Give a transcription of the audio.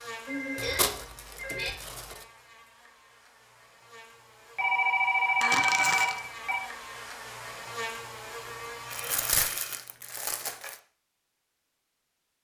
(no speech)